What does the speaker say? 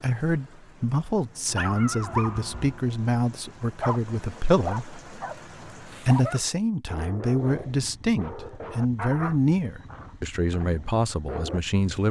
I heard muffled sounds as though the speakers' mouths were covered with a pillow, and at the same time they were distinct and very near. Industries are made possible as machines